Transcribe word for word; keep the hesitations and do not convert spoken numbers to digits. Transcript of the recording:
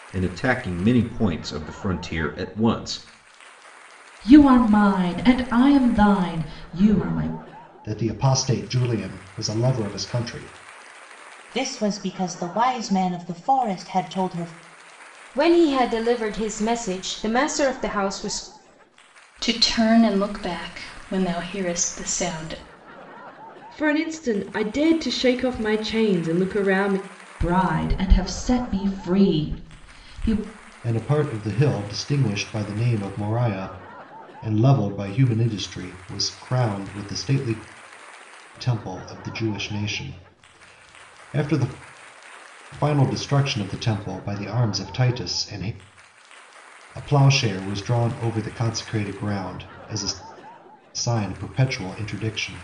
and attacking many points of the frontier at once. You are mine, and I am thine. You are my... That the apostate Julian was a lover of his country. This was because the wise man of the forest had told her. When he had delivered his message, the master of the house was to turn and look back when thou hearest the sound. For an instant I dared to shake off my chains and look around me, bride, and have set me free. You... And a part of the hill distinguished by the name of Moriah, and leveled by human industry, was crowned with the stately temple of the Jewish nation. After the final destruction of the temple by the arms of Titus, and a plowshare was drawn over the consecrated ground as a sign of perpetual interdiction.